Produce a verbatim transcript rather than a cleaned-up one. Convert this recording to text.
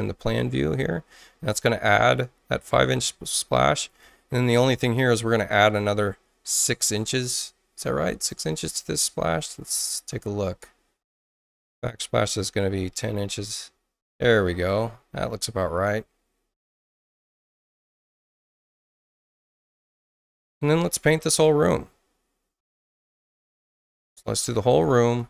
in the plan view here. And that's going to add that five inch splash. And then the only thing here is we're going to add another six inches. Is that right? Six inches to this splash. Let's take a look. Backsplash is going to be ten inches. There we go. That looks about right. And then let's paint this whole room. So let's do the whole room.